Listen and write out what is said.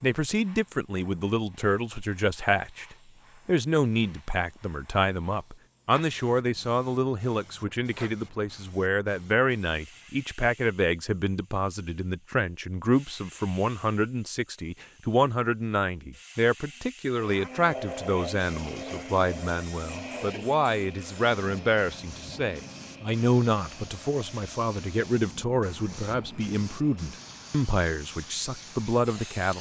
They proceed differently with the little turtles which are just hatched. There is no need to pack them or tie them up. On the shore they saw the little hillocks which indicated the places where, that very night, each packet of eggs had been deposited in the trench in groups of from 160 to 190. "They are particularly attractive to those animals," replied Manoel, "but why it is rather embarrassing to say. I know not, but to force my father to get rid of Torres would perhaps be imprudent. Vampires which suck the blood of the cattle